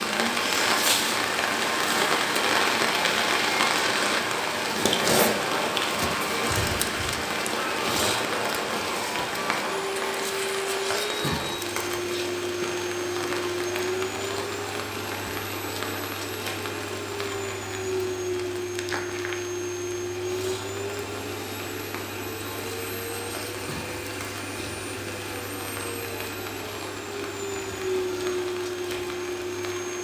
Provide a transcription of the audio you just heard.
(no speech)